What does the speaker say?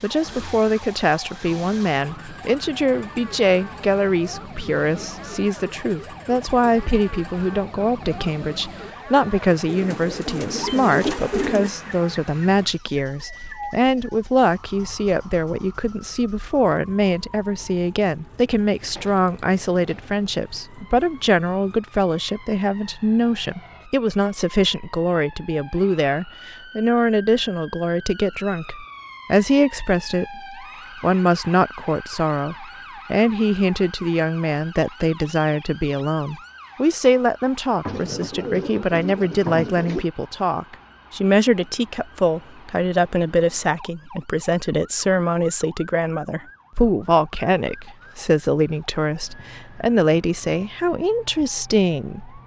But just before the catastrophe, one man, integer vitae galleris purus, sees the truth. That's why I pity people who don't go up to Cambridge. Not because the university is smart, but because those are the magic years. And with luck, you see out there what you couldn't see before and mayn't ever see again. They can make strong, isolated friendships, but of general good fellowship they haven't a notion. It was not sufficient glory to be a blue there, nor an additional glory to get drunk. As he expressed it, one must not court sorrow, and he hinted to the young man that they desired to be alone. "We say let them talk," persisted Ricky, "but I never did like letting people talk." She measured a teacupful, tied it up in a bit of sacking, and presented it ceremoniously to grandmother. "Ooh, volcanic," says the leading tourist. And the ladies say, "How interesting."